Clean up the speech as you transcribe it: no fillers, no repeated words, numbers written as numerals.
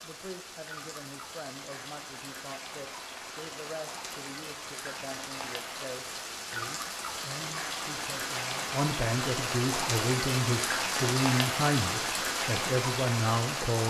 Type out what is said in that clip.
The priest, having given his friend as much as he thought fit, gave the rest to the youth to put back into its place. On the bank of the priest awaiting his serene highness, that everyone now called